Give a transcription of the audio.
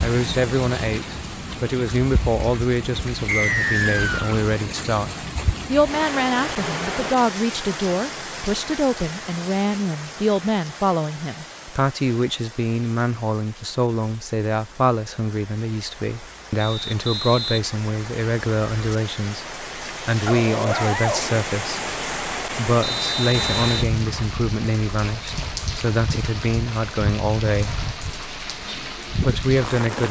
I reached everyone at 8, but it was noon before all the readjustments of load had been made and we were ready to start. The old man ran after him, but the dog reached a door, pushed it open, and ran in, the old man following him. The party which has been man-hauling for so long say they are far less hungry than they used to be, and out into a broad basin with irregular undulations, and we onto a better surface. But later on again this improvement nearly vanished, so that it had been hard going all day. But we have done a good